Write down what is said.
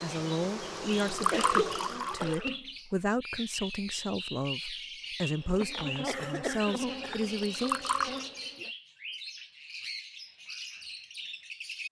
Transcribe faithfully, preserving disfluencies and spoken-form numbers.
As a law, we are subjected to it without consulting self-love. As imposed by us on ourselves, it is a result